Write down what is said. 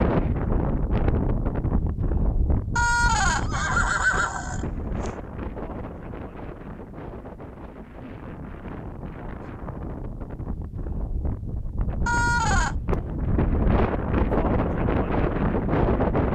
(no speech)